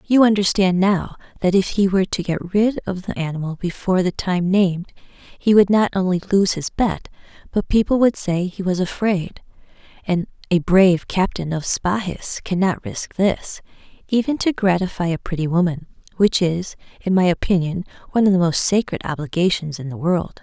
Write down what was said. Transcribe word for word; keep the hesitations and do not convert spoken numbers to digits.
You understand now that if he were to get rid of the animal before the time named, he would not only lose his bet, but people would say he was afraid. And a brave captain of Spahis cannot risk this, even to gratify a pretty woman, which is, in my opinion, one of the most sacred obligations in the world.